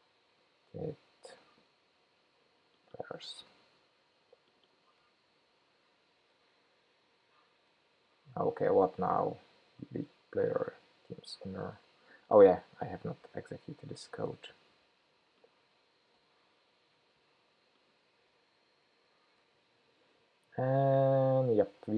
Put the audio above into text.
get pairs. Okay, what now? Big player teams inner. Oh yeah, I have not executed this code. And yep, we